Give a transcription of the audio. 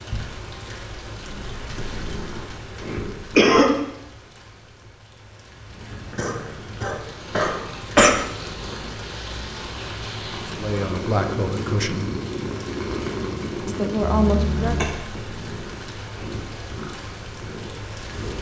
Lay on the black velvet cushion. Is the floor almost prepped?